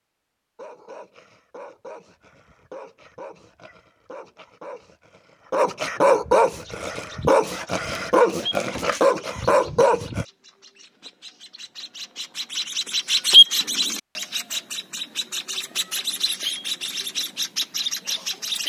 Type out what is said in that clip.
(no speech)